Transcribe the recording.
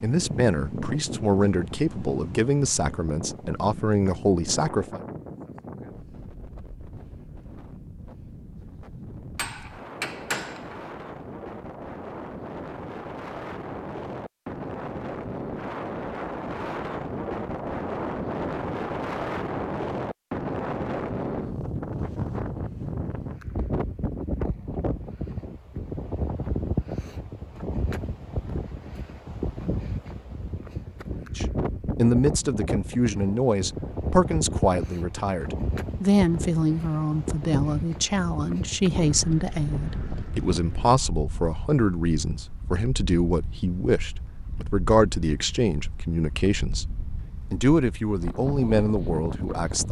In this manner, priests were rendered capable of giving the sacraments and offering the holy sacrifice. In the midst of the confusion and noise, Perkins quietly retired. Then, feeling her own fidelity challenged, she hastened to add, "It was impossible for 100 reasons for him to do what he wished with regard to the exchange of communications. And do it if you were the only man in the world who acts